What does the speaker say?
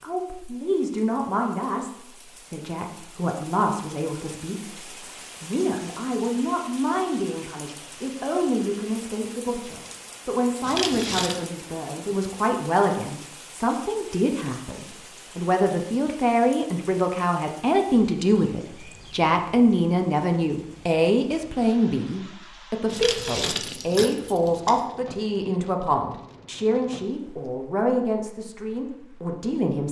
"Oh, please do not mind us," said Jack, who at last was able to speak. "Rena and I will not mind being punished if only you can escape the butcher." But when Simon recovered from his burns and was quite well again, something did happen. And whether the Field Fairy and Brindle Cow had anything to do with it, Jack and Nina never knew. A is playing B. At the fifth hole, A falls off the tee into a pond. Shearing sheep, or rowing against the stream, or dealing himself